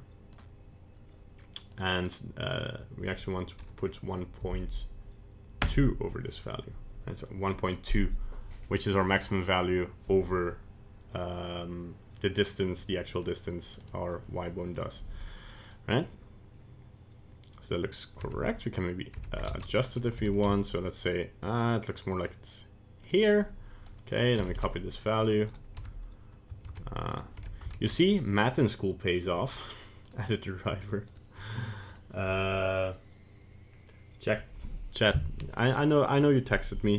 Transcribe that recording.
And we actually want to put 1.2 over this value. And so 1.2, which is our maximum value over the distance, the actual distance our Y bone does, right? So that looks correct. We can maybe adjust it if we want. So let's say it looks more like it's here. Okay, then we copy this value. You see, math in school pays off. Added driver. Chat. I know you texted me.